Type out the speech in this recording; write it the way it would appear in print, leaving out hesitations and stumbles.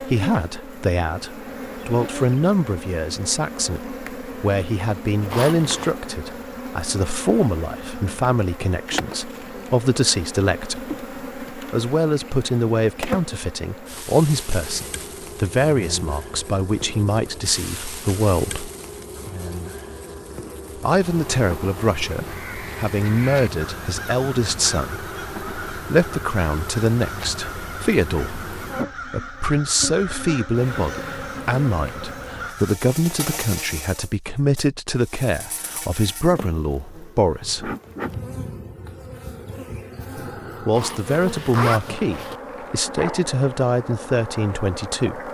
He had, they add, dwelt for a number of years in Saxony, where he had been well instructed as to the former life and family connections of the deceased elector, as well as put in the way of counterfeiting on his person the various marks by which he might deceive the world. Ivan the Terrible of Russia, having murdered his eldest son, left the crown to the next, Fyodor, a prince so feeble in body and mind that the government of the country had to be committed to the care of his brother-in-law, Boris. Whilst the veritable Marquis is stated to have died in 1322,